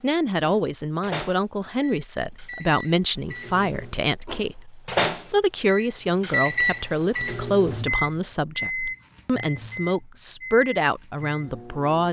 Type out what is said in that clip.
Nan had always in mind what Uncle Henry said about mentioning fire to Aunt Kate, so the curious young girl kept her lips closed upon the subject, and smoke spurted out around the broad